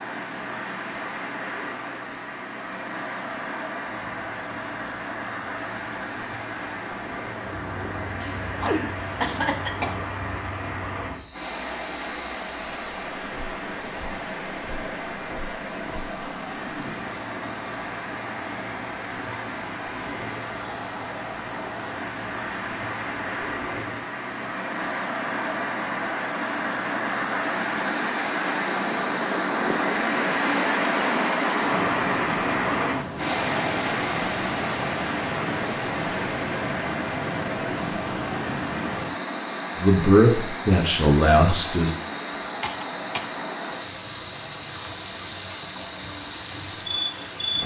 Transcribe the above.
The breath that shall last is